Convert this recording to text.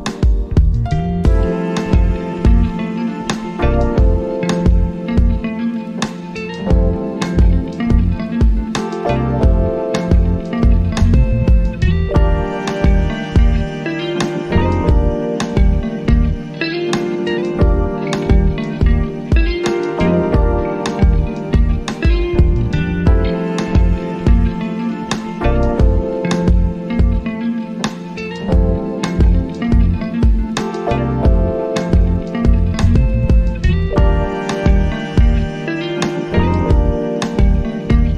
(no speech)